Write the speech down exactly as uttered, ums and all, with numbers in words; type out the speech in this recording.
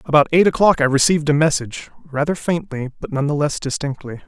About eight o'clock I received a message, rather faintly, but nonetheless distinctly.